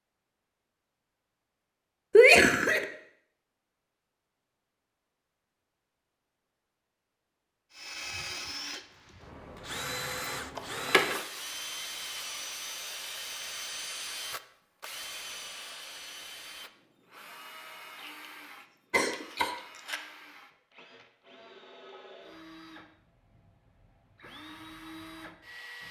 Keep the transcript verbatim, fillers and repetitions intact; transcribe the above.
(no speech)